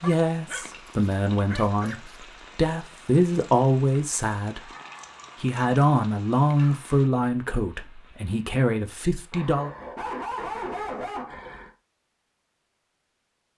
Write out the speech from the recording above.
Yes, the man went on, death is always sad. He had on a long fur-lined coat, and he carried a $50